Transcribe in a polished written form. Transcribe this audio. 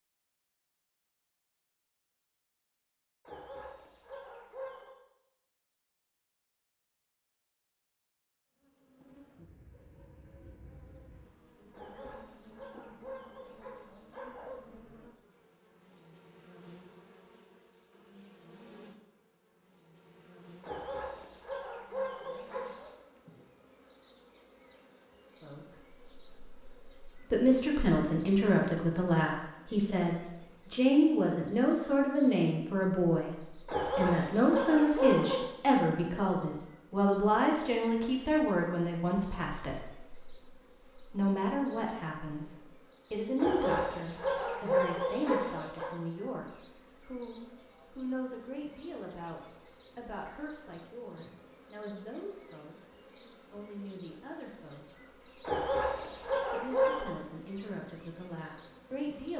But Mr. Pendleton interrupted with a laugh. He said Jamie wasn't no sort of a name for a boy, and that no son of his should ever be called it. Well, the Blythes generally keep their word when they've once passed it, no matter what happens. It is a new doctor, a very famous doctor from New York, who knows a great deal about hurts like yours. Now, if those folks only knew the other folks. But Mr. Pendleton interrupted with a laugh. Great deal